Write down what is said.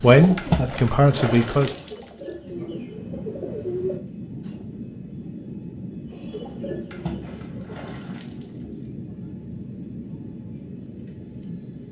when at comparatively close.